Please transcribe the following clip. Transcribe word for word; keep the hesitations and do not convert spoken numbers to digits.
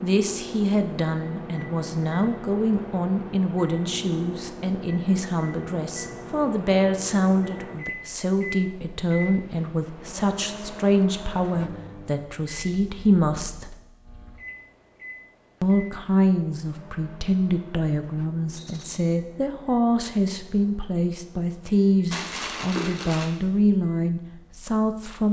This he had done, and was now going on in wooden shoes and in his humble dress, for the bell sounded with so deep a tone and with such strange power that proceed he must. All kinds of pretended diagrams, and said the horse has been placed by thieves on the boundary line south from